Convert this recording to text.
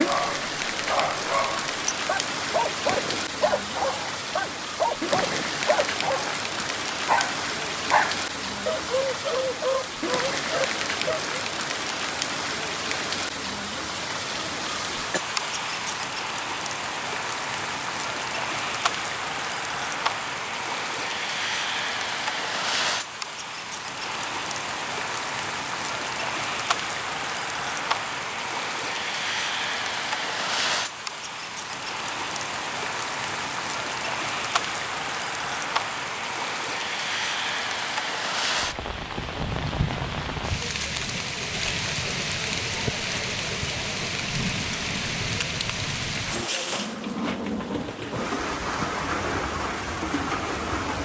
(no speech)